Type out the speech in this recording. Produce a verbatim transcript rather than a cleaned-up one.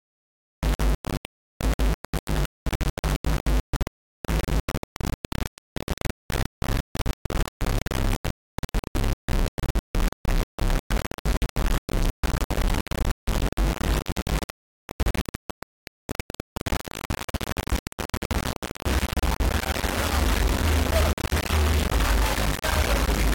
(no speech)